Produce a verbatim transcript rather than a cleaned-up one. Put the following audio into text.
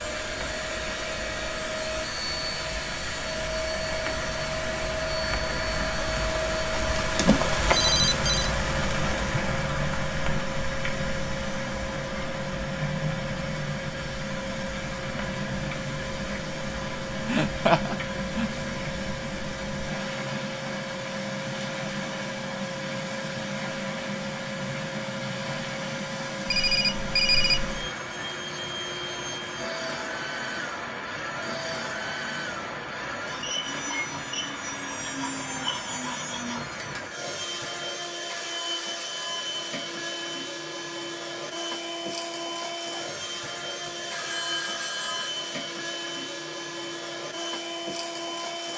(no speech)